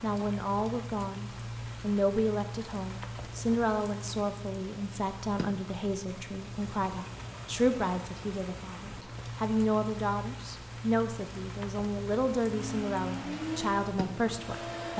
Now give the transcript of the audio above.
Now when all were gone, and nobody left at home, Cinderella went sorrowfully and sat down under the hazel tree and cried out. "True bride," said he to the father, "have you no other daughters?" "No," said he, "there is only a little dirty Cinderella here, the child of my first wife,